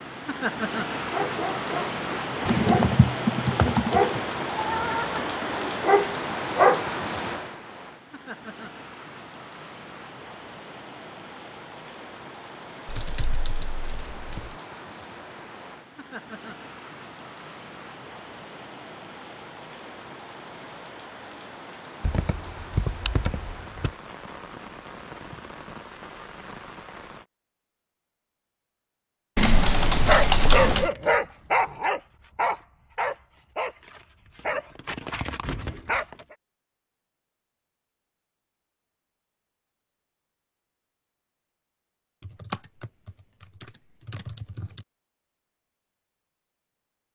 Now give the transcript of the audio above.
(no speech)